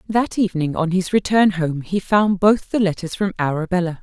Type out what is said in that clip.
That evening on his return home he found both the letters from Arabella.